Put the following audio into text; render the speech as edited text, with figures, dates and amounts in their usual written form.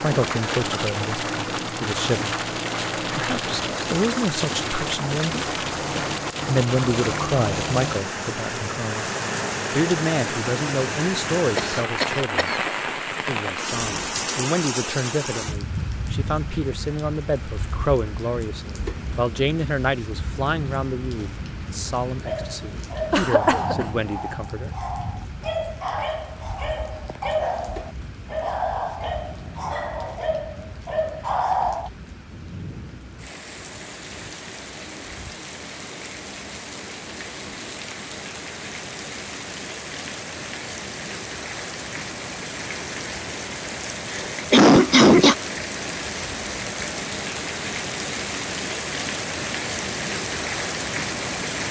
Michael can coach with the ship. Perhaps there is no such person, Wendy. And then Wendy would have cried if Michael had not been crying. Bearded man who doesn't know any story to tell his children. He went silent. When Wendy returned diffidently, she found Peter sitting on the bedpost crowing gloriously, while Jane in her nightie was flying round the room in solemn ecstasy. Peter, said Wendy the comforter.